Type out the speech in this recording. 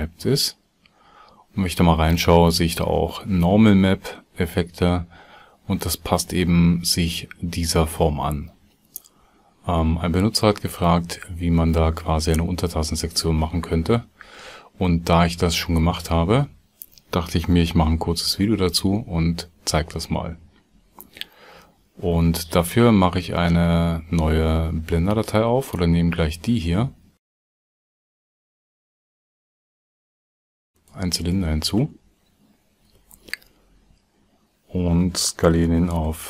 Map ist. Und wenn ich da mal reinschaue, sehe ich da auch Normal Map Effekte und das passt eben sich dieser Form an. Ein Benutzer hat gefragt, wie man da quasi eine Untertassensektion machen könnte. Und da ich das schon gemacht habe, dachte ich mir, ich mache ein kurzes Video dazu und zeige das mal. Und dafür mache ich eine neue Blender-Datei auf oder nehme gleich die hier. Einen Zylinder hinzu. Und skalieren ihn auf